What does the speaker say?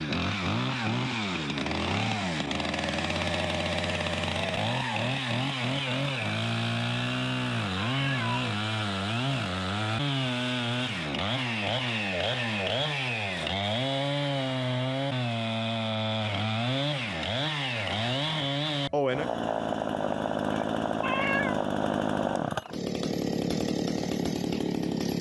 Oh, bueno.